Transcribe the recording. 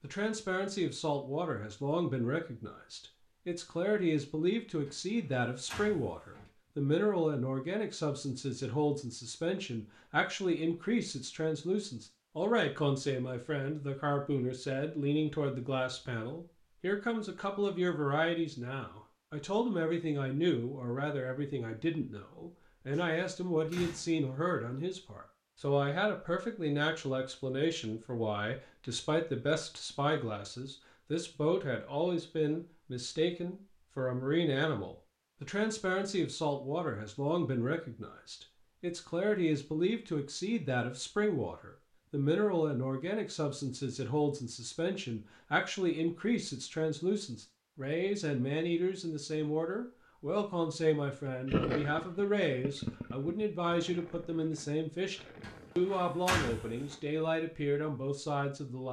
The transparency of salt water has long been recognized. Its clarity is believed to exceed that of spring water. The mineral and organic substances it holds in suspension actually increase its translucency. "All right, Conseil, my friend," the harpooner said, leaning toward the glass panel. "Here comes a couple of your varieties now." I told him everything I knew, or rather everything I didn't know, and I asked him what he had seen or heard on his part. So I had a perfectly natural explanation for why, despite the best spyglasses, this boat had always been mistaken for a marine animal. The transparency of salt water has long been recognized. Its clarity is believed to exceed that of spring water. The mineral and organic substances it holds in suspension actually increase its translucency. Rays and man-eaters in the same order? Well, Conseil, my friend, on behalf of the rays, I wouldn't advise you to put them in the same fish tank. 2 oblong openings, daylight appeared on both sides of the